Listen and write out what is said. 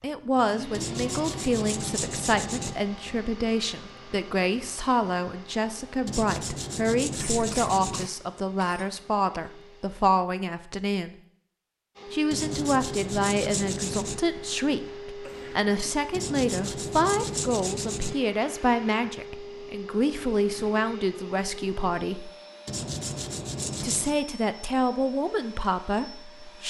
It was with mingled feelings of excitement and trepidation that Grace Harlow and Jessica Bright hurried toward the office of the latter's father the following afternoon. She was interrupted by an exultant shriek, and a second later 5 girls appeared as by magic and gleefully surrounded the rescue party. "To say to that terrible woman, Papa,"